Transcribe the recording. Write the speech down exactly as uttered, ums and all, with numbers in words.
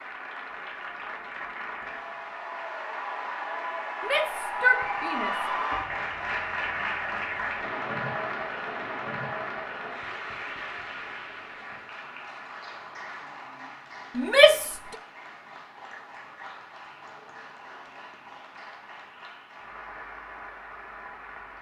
Mister Penis. Mister